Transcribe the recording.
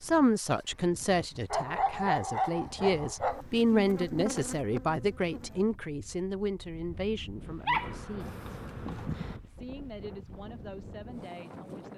Some such concerted attack has, of late years, been rendered necessary by the great increase in the winter invasion from overseas. Seeing that it is one of those 7 days on which the